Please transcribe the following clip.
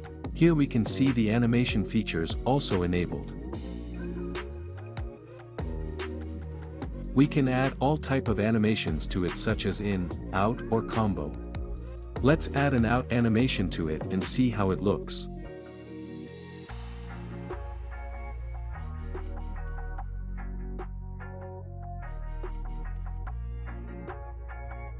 Here we can see the animation features also enabled. We can add all type of animations to it, such as in, out, or combo. Let's add an out animation to it and see how it looks.